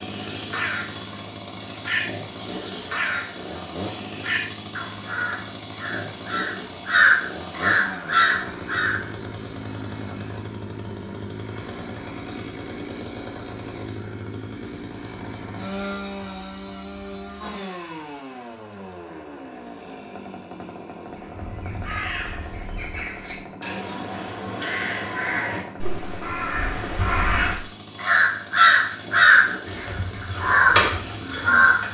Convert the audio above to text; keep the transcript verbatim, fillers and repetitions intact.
(no speech)